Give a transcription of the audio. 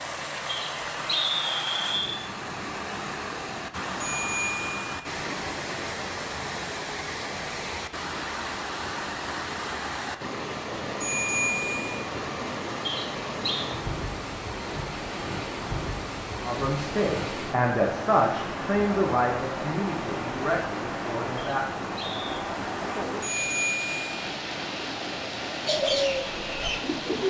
Abrams stayed, and as such, claimed the right of communicating directly with Ford and Thackeray.